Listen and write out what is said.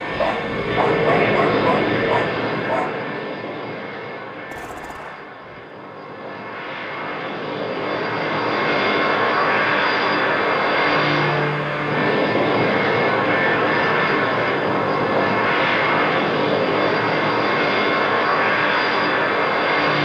(no speech)